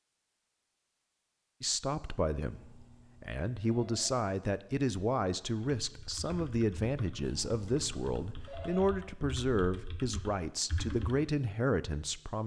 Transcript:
He stopped by them, and he will decide that it is wise to risk some of the advantages of this world in order to preserve his rights to the great inheritance promised